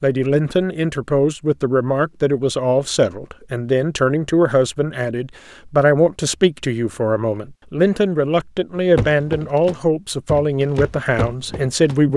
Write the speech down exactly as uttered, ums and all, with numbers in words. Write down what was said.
Lady Linton interposed with the remark that it was all settled, and then, turning to her husband, added, "But I want to speak to you for a moment." Linton reluctantly abandoned all hopes of falling in with the hounds, and said we were